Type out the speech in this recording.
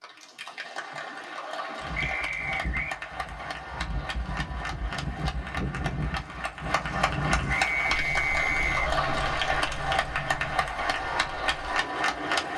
(no speech)